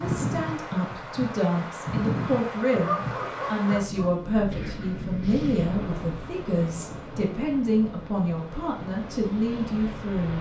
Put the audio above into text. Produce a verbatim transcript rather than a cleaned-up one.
stand up to dance in the quadrille, unless you are perfectly familiar with the figures, depending upon your partner to lead you through.